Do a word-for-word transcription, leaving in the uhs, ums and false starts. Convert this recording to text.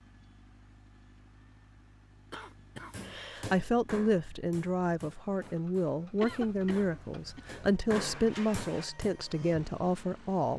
I felt the lift and drive of heart and will working their miracles until spent muscles tensed again to offer all